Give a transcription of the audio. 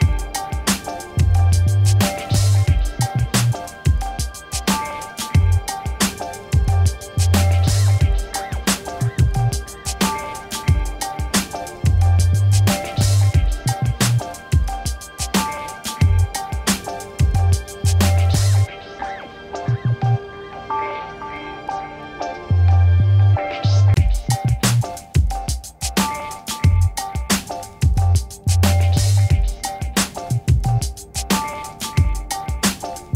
(no speech)